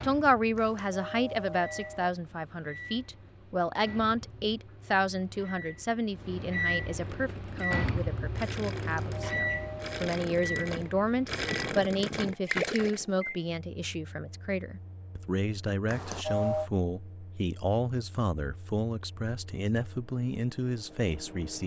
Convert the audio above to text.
Tongariro has a height of about 6,500 feet, while Egmont, 8,270 feet in height, is a perfect cone with a perpetual cap of snow. For many years it remained dormant, but in 1852 smoke began to issue from its crater. With rays direct shone full, he all his father full expressed ineffably into his face received.